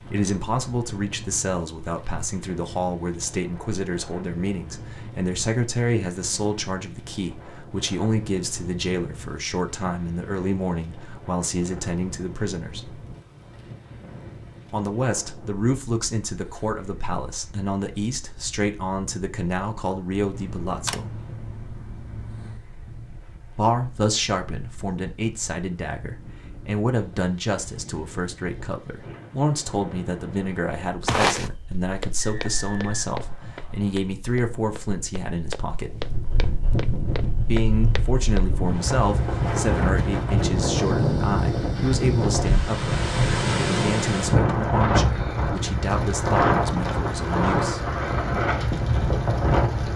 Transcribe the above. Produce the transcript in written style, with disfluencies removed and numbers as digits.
It is impossible to reach the cells without passing through the hall where the state inquisitors hold their meetings, and their secretary has the sole charge of the key, which he only gives to the jailer for a short time in the early morning whilst he is attending to the prisoners. On the west, the roof looks into the court of the palace, and on the east, straight on to the canal called Rio di Palazzo. Bar, thus sharpened, formed an 8-sided dagger, and would have done justice to a first-rate cutler. Lawrence told me that the vinegar I had was excellent, and that I could soak the stone myself, and he gave me 3 or 4 flints he had in his pocket. Being, fortunately for himself, 7 or 8 inches shorter than I, he was able to stand upright, and he began to inspect my armchair, which he doubtless thought was meant for his own use.